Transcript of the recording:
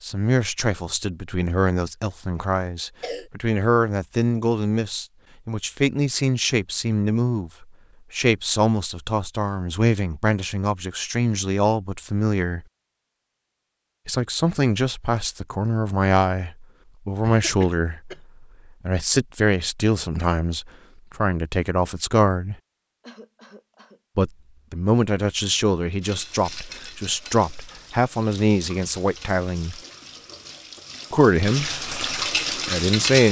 Some merest trifle stood between her and those elfin cries, between her and that thin golden mist in which faintly seen shapes seemed to move, shapes almost of tossed arms, waving, brandishing objects strangely all but familiar. It's like something just past the corner of my eye, over my shoulder, and I sit very still sometimes, trying to take it off its guard. But the moment I touched his shoulder, he just dropped, half on his knees against the white tiling. According to him, I didn't say anything.